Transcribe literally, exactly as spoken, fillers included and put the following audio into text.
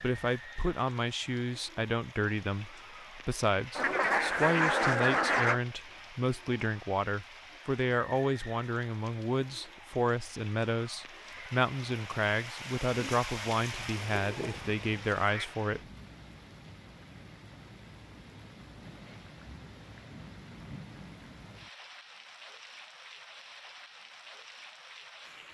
but if I put on my shoes, I don't dirty them. Besides, squires to knights errant mostly drink water, for they are always wandering among woods, forests and meadows, mountains and crags, without a drop of wine to be had if they gave their eyes for it.